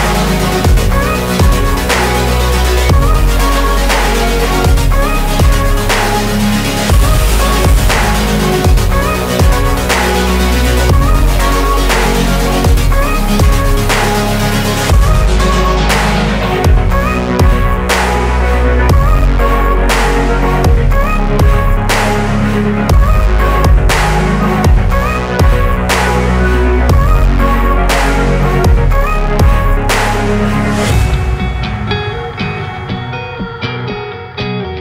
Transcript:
(no speech)